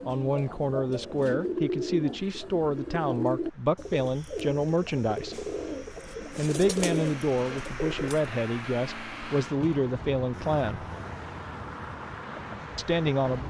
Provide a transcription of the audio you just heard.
On one corner of the square, he could see the chief store of the town marked Buck Phelan General Merchandise. And the big man in the door with the bushy redhead, he guessed, was the leader of the Phelan clan. Standing on a